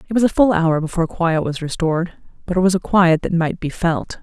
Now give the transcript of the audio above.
It was a full hour before quiet was restored, but it was a quiet that might be felt.